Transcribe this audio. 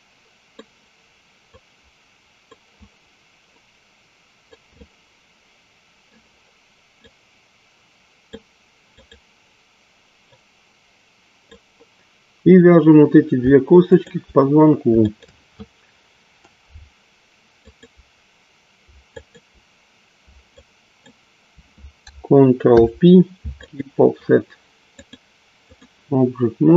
И вяжем вот эти две косточки к позвонку. Ctrl-P, Keep Offset, Object